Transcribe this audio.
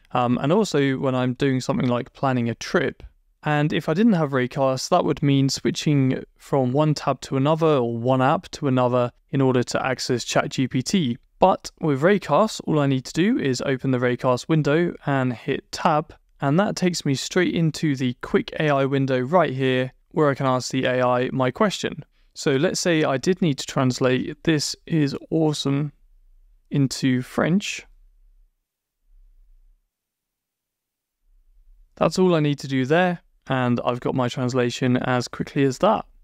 And also when I'm doing something like planning a trip. And if I didn't have Raycast, that would mean switching from one tab to another or one app to another in order to access ChatGPT. But with Raycast, all I need to do is open the Raycast window and hit Tab, and that takes me straight into the Quick AI window right here, where I can ask the AI my question. So let's say I did need to translate "this is awesome" into French. That's all I need to do there, and I've got my translation as quickly as that.